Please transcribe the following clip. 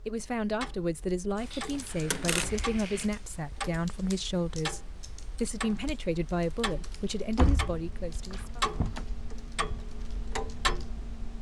It was found afterwards that his life had been saved by the slipping of his knapsack down from his shoulders. This had been penetrated by a bullet which had entered his body close to his spine.